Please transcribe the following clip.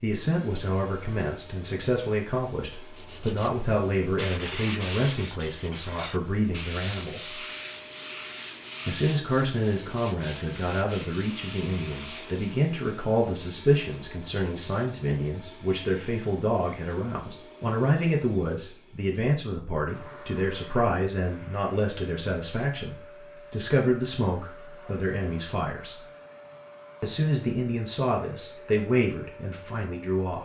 The ascent was, however, commenced and successfully accomplished, but not without labor and an occasional resting place being sought for breathing their animal. As soon as Carson and his comrades had got out of the reach of the Indians, they began to recall the suspicions concerning signs of Indians which their faithful dog had aroused. On arriving at the woods, the advance of the party, to their surprise and not less to their satisfaction, discovered the smoke of their enemies' fires. As soon as the Indians saw this, they wavered and finally drew off.